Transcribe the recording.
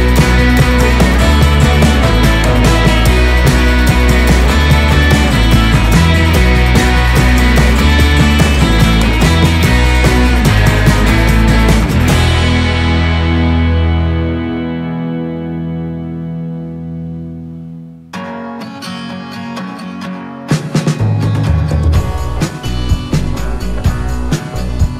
(no speech)